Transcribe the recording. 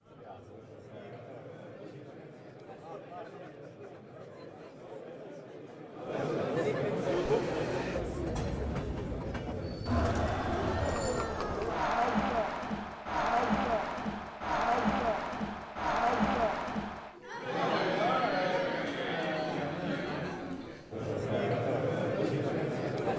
(no speech)